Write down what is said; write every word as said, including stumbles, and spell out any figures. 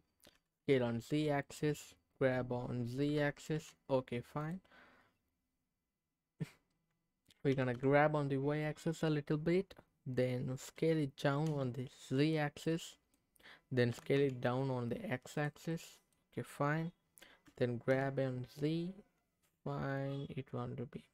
scale on z-axis, grab on z-axis. Okay, fine. We're gonna grab on the y-axis a little bit, then scale it down on the z-axis, then scale it down on the x-axis. Okay, fine. Then grab on z, fine, it want to be